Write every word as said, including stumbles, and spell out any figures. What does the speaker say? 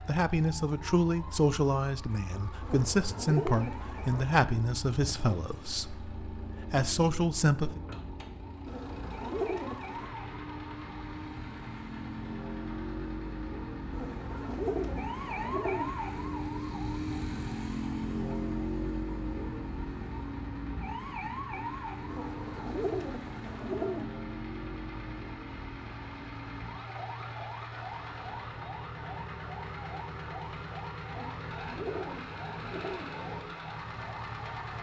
The happiness of a truly socialized man consists in part in the happiness of his fellows. As social sympathy